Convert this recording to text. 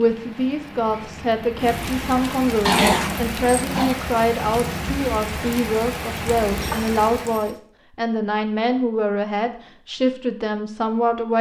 With these gods had the captain some converse, and presently cried out 2 or 3 words of Welsh in a loud voice, and the 9 men who were ahead shifted them somewhat away